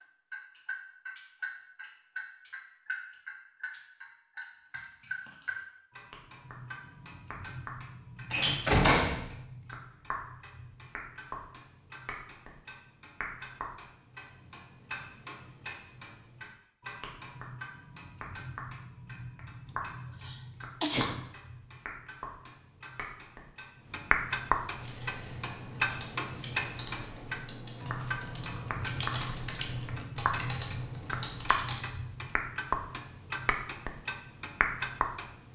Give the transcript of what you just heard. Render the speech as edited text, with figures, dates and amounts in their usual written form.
(no speech)